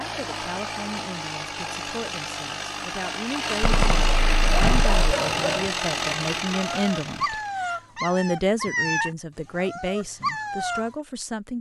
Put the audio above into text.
After the California Indians could support themselves without any great undoubtedly had the effect of making them indolent, while in the desert regions of the Great Basin, the struggle for something